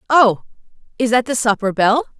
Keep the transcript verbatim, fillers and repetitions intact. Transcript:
Oh, is that the supper bell?